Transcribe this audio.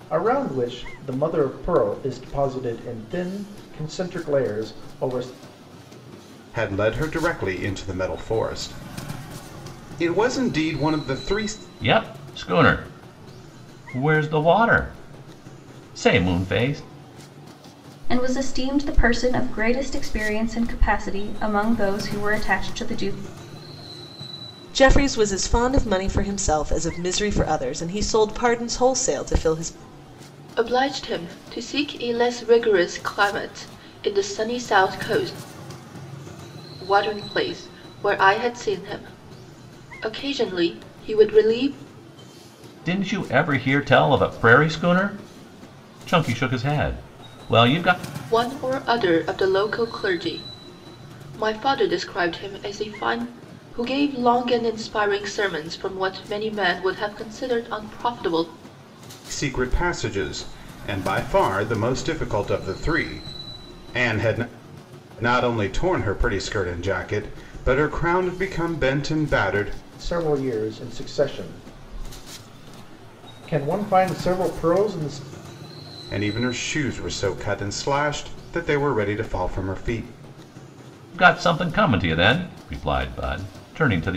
around which the mother of pearl is deposited in thin, concentric layers over, had led her directly into the metal forest. It was indeed one of the 3... Yep, schooner. Where's the water? Say, Moonface. And was esteemed the person of greatest experience and capacity among those who were attached to the Duke. Jeffreys was as fond of money for himself as of misery for others, and he sold pardons wholesale to fill his... obliged him to seek a less rigorous climate in the sunny south coast watering place where I had seen him. Occasionally he would relieve... Didn't you ever hear tell of a prairie schooner? Chunky shook his head. Well, you've got... one or other of the local clergy. My father described him as a fine... who gave long and inspiring sermons from what many men would have considered unprofitable secret passages, and by far the most difficult of the 3. Anne had not only torn her pretty skirt and jacket, but her crown had become bent and battered several years in succession. Can one find several pearls in this? And even her shoes were so cut and slashed that they were ready to fall from her feet. Got something coming to you then, replied Bud, turning to the